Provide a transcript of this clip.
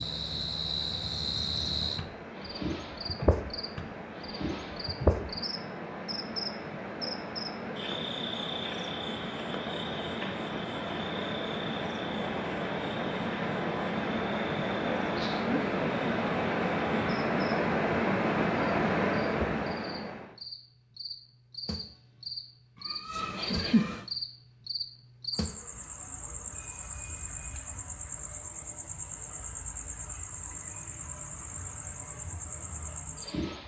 (no speech)